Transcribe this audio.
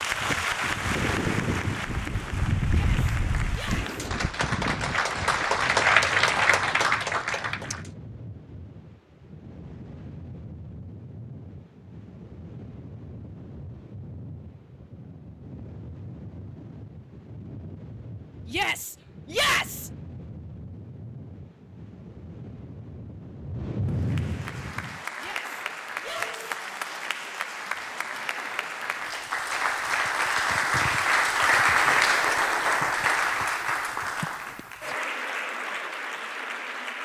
Yes! Yes!